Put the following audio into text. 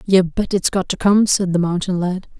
"You bet it's got to come," said the mountain lad.